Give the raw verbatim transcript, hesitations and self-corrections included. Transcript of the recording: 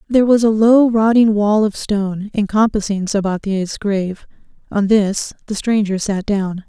There was a low, rotting wall of stone encompassing Sabbatier's grave. On this, the stranger sat down.